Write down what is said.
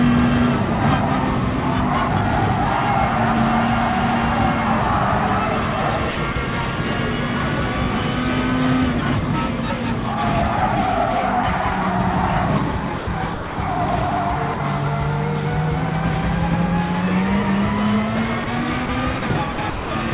(no speech)